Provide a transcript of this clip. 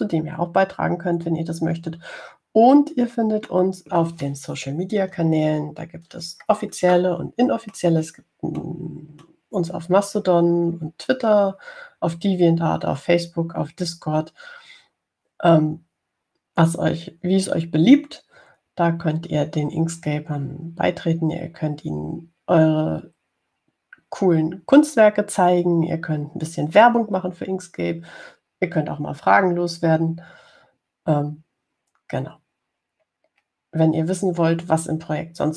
zu dem ihr auch beitragen könnt, wenn ihr das möchtet. Und ihr findet uns auf den Social-Media-Kanälen. Da gibt es offizielle und inoffizielle. Es gibt uns auf Mastodon und Twitter, auf DeviantArt, auf Facebook, auf Discord, wie es euch beliebt. Da könnt ihr den Inkscapern beitreten. Ihr könnt ihnen eure coolen Kunstwerke zeigen. Ihr könnt ein bisschen Werbung machen für Inkscape. Ihr könnt auch mal Fragen loswerden. Genau. Wenn ihr wissen wollt, was im Projekt sonst